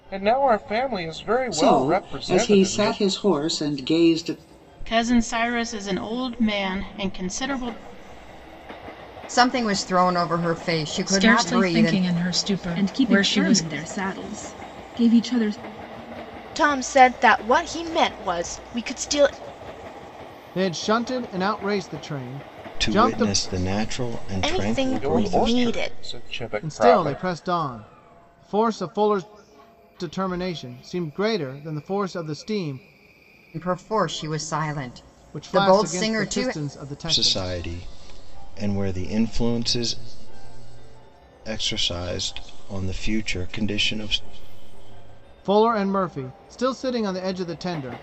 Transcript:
And now our family is very well represented. As he sat his horse and gazed at... Cousin Cyrus is an old man and considerable... Something was thrown over her face. She could not breathe. Thinking in her stupor, and keeping firm in their saddles, gave each other... Tom said that what he meant was we could steal... They had shunted and outraced the train, to witness the natural and anything we needed. And still they pressed on. The force of Fuller's determination seemed greater than the force of the steam. Perforce she was silent. Which the bold singer too of the society, and where the influences exercised on the future condition of... Fuller and Murphy, still sitting on the edge of the tender,